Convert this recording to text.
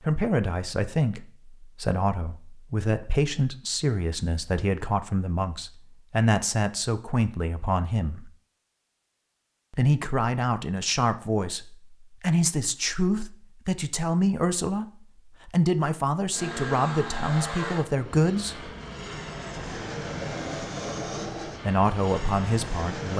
"From paradise, I think," said Otto, with that patient seriousness that he had caught from the monks, and that sat so quaintly upon him. Then he cried out in a sharp voice, "And is this truth that you tell me, Ursula? And did my father seek to rob the townspeople of their goods?" And Otto, upon his part,